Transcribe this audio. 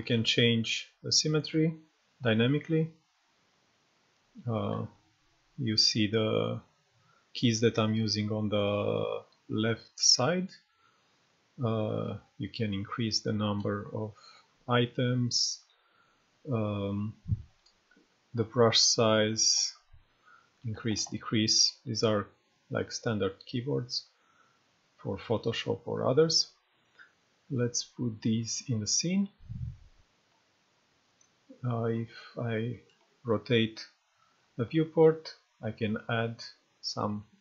We can change the symmetry dynamically. You see the keys that I'm using on the left side. You can increase the number of items, the brush size, increase, decrease. These are like standard keyboards for Photoshop or others. Let's put these in the scene. If I rotate the viewport, I can add some